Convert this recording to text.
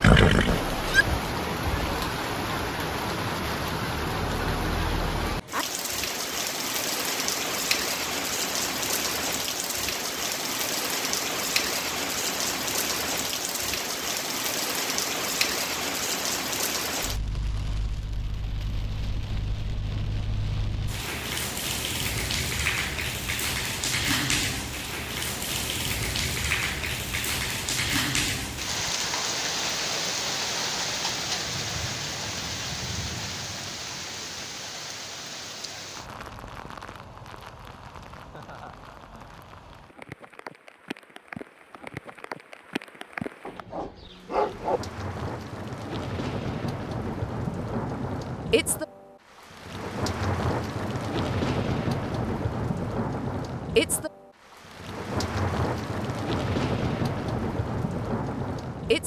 It's